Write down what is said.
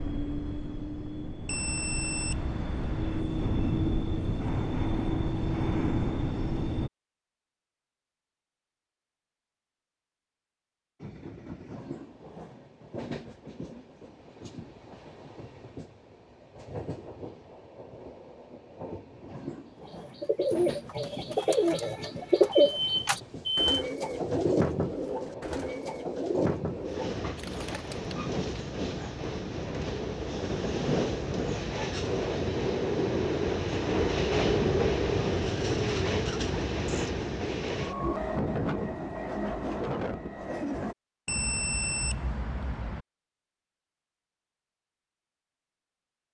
(no speech)